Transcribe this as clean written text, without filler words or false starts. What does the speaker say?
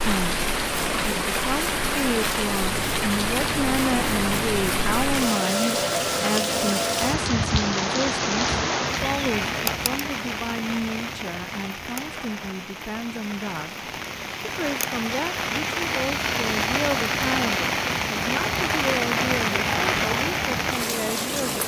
become spiritual and what manner and way our mind as its essence and existence follows from the divine nature and constantly depends on God. Differs from that which involves the idea of a triangle, as much as the idea of a circle differs from the idea of a